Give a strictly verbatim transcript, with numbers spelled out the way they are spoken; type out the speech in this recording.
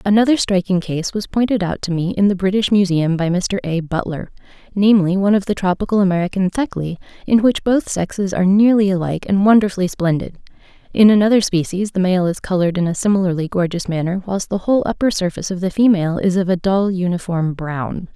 Another striking case was pointed out to me in the British Museum by Mister A. Butler, namely one of the tropical American theclae, in which both sexes are nearly alike and wonderfully splendid. In another species, the male is colored in a similarly gorgeous manner, whilst the whole upper surface of the female is of a dull, uniform brown.